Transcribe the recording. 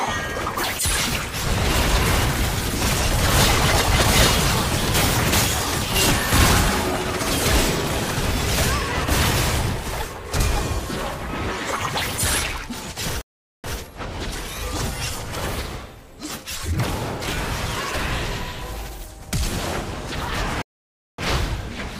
(no speech)